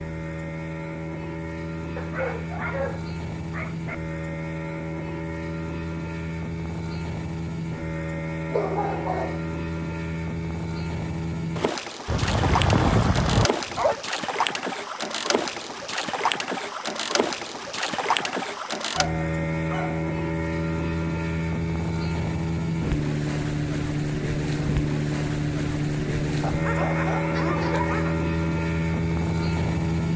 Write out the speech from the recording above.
(no speech)